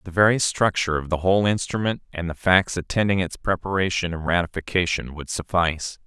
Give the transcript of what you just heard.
The very structure of the whole instrument and the facts attending its preparation and ratification would suffice.